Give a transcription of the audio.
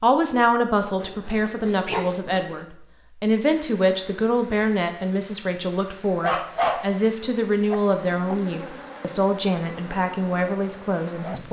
All was now in a bustle to prepare for the nuptials of Edward, an event to which the good old baronet and Mrs. Rachel looked forward, as if to the renewal of their own youth, whilst old Janet, in packing Waverley's clothes in his